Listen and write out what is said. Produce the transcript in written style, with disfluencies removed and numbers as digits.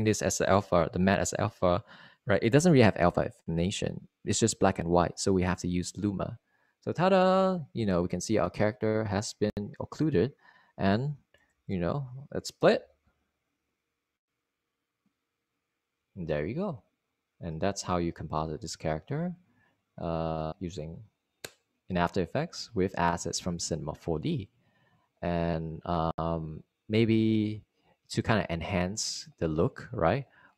this as alpha, the mat as alpha, right? It doesn't really have alpha information. It's just black and white. So we have to use Luma. So ta-da, you know, we can see our character has been occluded, and, you know, let's split. And there you go. And that's how you composite this character using in After Effects with assets from Cinema 4D. And maybe to kind of enhance the look, right?